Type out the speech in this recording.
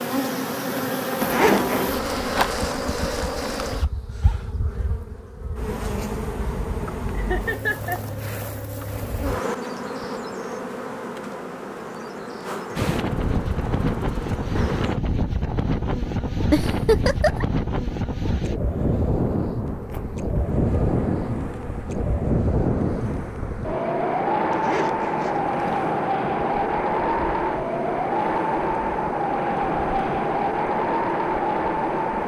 (no speech)